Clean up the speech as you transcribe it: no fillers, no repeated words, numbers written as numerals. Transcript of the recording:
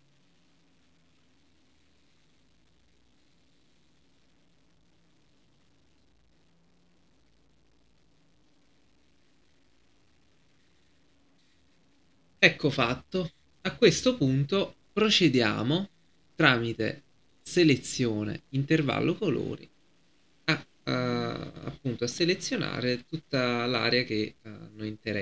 Ecco fatto. A questo punto procediamo tramite selezione intervallo colori appunto a selezionare tutta l'area che a noi interessa.